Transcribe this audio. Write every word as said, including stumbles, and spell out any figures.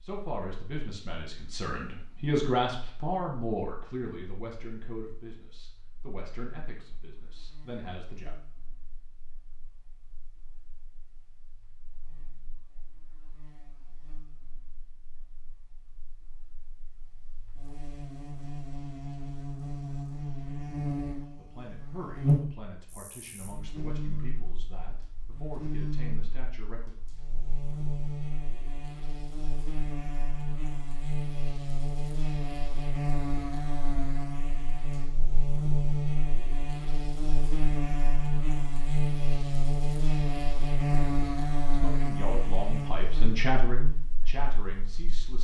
So far as the businessman is concerned, he has grasped far more clearly the Western code of business, the Western ethics of business, than has the Jap. The planet Hurry, the planet's partition amongst the Western peoples that, before he could attain the stature requisite, chattering, chattering ceaselessly.